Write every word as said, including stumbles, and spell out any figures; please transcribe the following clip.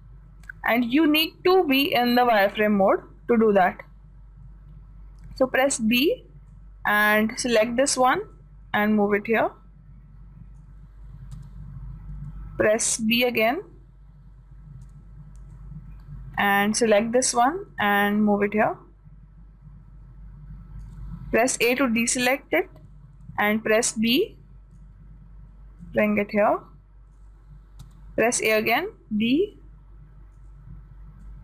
and you need to be in the wireframe mode to do that. So press B and select this one and move it here. Press B again and select this one and move it here. Press A to deselect it and press B, bring it here. Press A again, B,